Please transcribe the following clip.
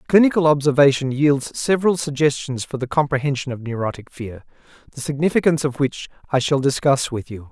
Clinical observation yields several suggestions for the comprehension of neurotic fear, the significance of which I shall discuss with you.